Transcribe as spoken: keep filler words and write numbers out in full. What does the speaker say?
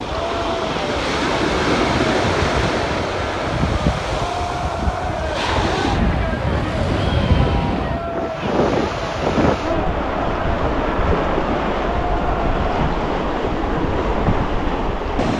(no speech)